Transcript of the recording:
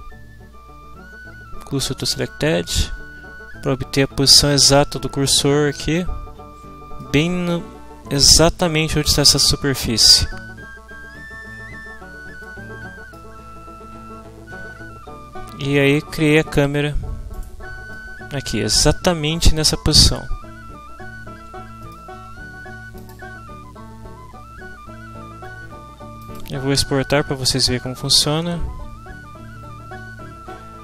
Cursor to Selected, para obter a posição exata do cursor aqui, exatamente onde está essa superfície. E aí criei a câmera aqui, exatamente nessa posição. Eu vou exportar para vocês verem como funciona.